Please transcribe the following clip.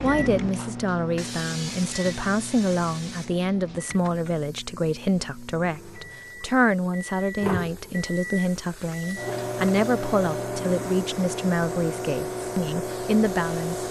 Why did Mrs. Dollery's van, instead of passing along at the end of the smaller village to Great Hintock direct, turn one Saturday night into Little Hintock Lane and never pull up till it reached Mr. Melbury's gates, hanging in the balance